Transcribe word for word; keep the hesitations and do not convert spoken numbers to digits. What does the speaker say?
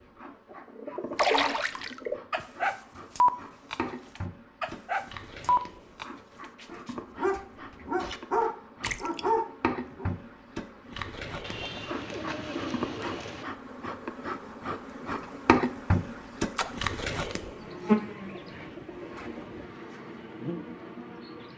(no speech)